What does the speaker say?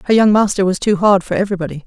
Her young master was too hard for everybody.